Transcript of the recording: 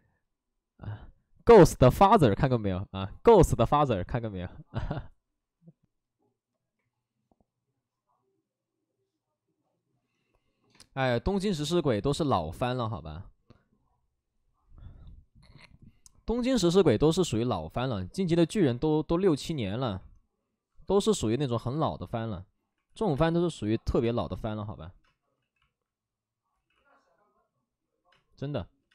Ghost Father 看过没有啊 ？Ghost Father 看过没有？哎，东京食尸鬼都是老番了，好吧？东京食尸鬼都是属于老番了，进击的巨人都6、7年了，都是属于那种很老的番了。这种番都是属于特别老的番了，好吧？真的。